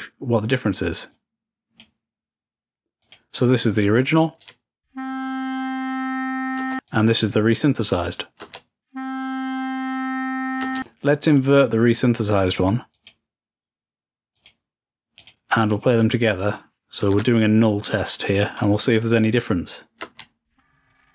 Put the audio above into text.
what the difference is. So this is the original, and this is the resynthesized. Let's invert the resynthesized one, and we'll play them together. So we're doing a null test here, and we'll see if there's any difference.